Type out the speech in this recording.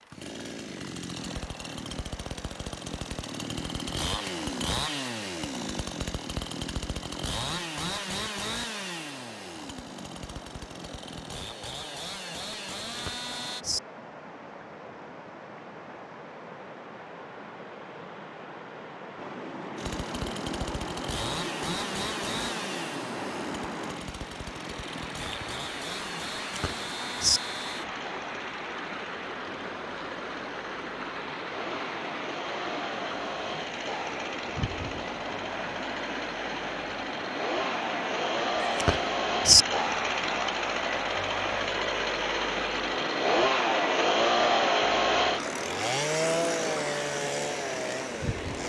(no speech)